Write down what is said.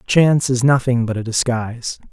Chance is nothing but a disguise.